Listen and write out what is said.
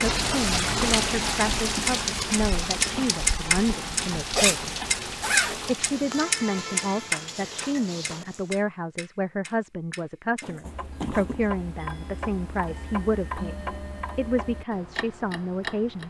took pains to let her scratches public know that she went to London to make goods. If she did not mention also that she made them at the warehouses where her husband was a customer, procuring them at the same price he would have paid, it was because she saw no occasion